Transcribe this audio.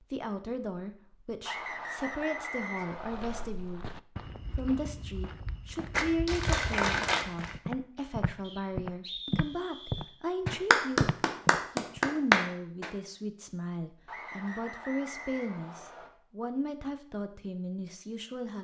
The outer door, which separates the hall or vestibule from the street, should clearly proclaim itself an effectual barrier. Come back, I entreat you. He drew near with a sweet smile, and but for his paleness, one might have thought him in his usual